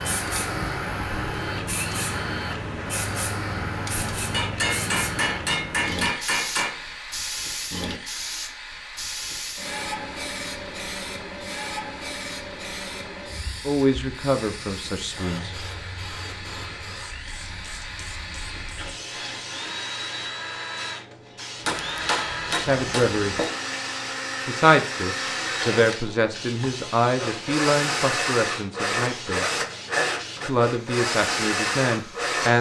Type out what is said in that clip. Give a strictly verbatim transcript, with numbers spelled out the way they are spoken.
Always recover from such swoons. Savage reverie. Besides this, Javert possessed in his eyes a feline phosphorescence of nightmare, blood of the assassinated man,